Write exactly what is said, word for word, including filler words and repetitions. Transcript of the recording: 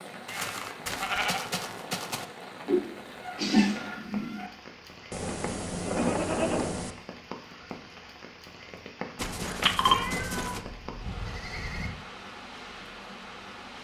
(no speech)